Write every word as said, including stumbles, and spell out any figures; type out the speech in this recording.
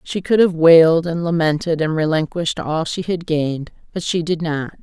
She could have wailed and lamented and relinquished all she had gained, but she did not.